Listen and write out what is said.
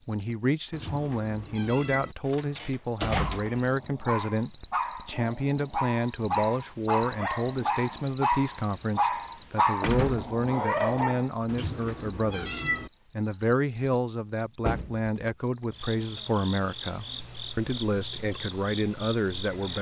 When he reached his homeland, he no doubt told his people how the great American president championed a plan to abolish war and told the statesmen of the peace conference that the world is learning that all men on this earth are brothers. And the very hills of that black land echoed with praises for America. Printed list and could write in others that were